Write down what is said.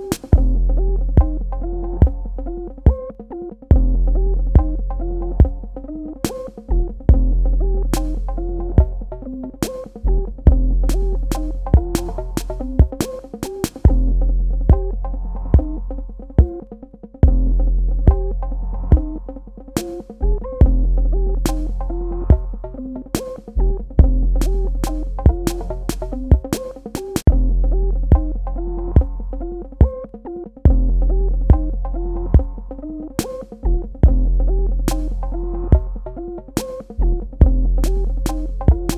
(no speech)